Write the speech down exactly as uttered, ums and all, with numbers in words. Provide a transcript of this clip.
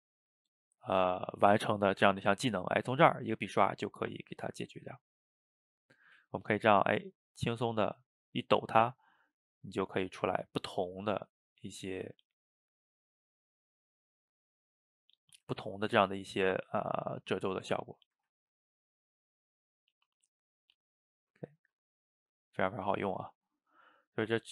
呃完成的这样的一项技能，哎，从这儿一个笔刷就可以给它解决掉。我们可以这样，哎，轻松的一抖它，你就可以出来不同的一些不同的这样的一些呃褶皱的效果。非常非常好用啊，所以这